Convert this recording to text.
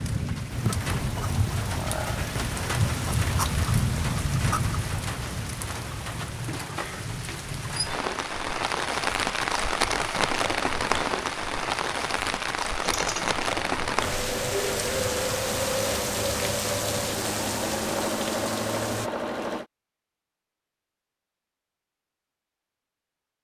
(no speech)